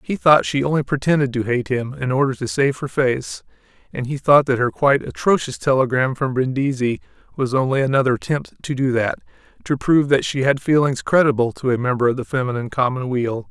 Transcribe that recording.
He thought she only pretended to hate him in order to save her face, and he thought that her quite atrocious telegram from Brindisi was only another attempt to do that, to prove that she had feelings credible to a member of the feminine commonweal.